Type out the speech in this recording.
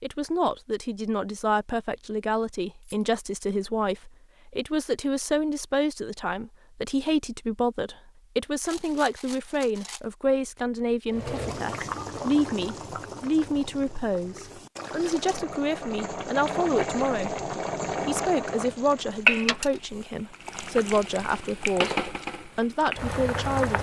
It was not that he did not desire perfect legality, in justice to his wife. It was that he was so indisposed at the time that he hated to be bothered. It was something like the refrain of grey Scandinavian Kafka, leave me to repose. There's a jet of career for me, and I'll follow it tomorrow." He spoke as if Roger had been reproaching him, said Roger after a pause, "and that before the child is